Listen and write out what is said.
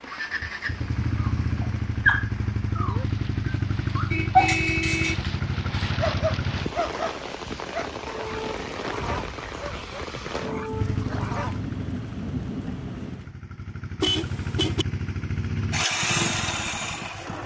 (no speech)